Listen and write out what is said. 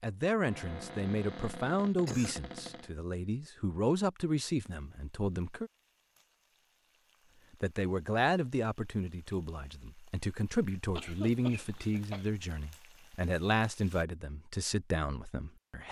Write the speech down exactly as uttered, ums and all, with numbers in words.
At their entrance, they made a profound obeisance to the ladies, who rose up to receive them and told them that they were glad of the opportunity to oblige them and to contribute towards relieving the fatigues of their journey, and at last invited them to sit down with them.